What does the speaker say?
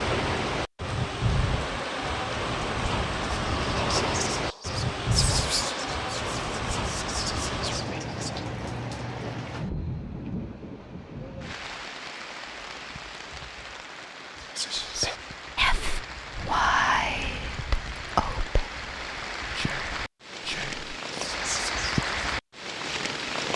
(no speech)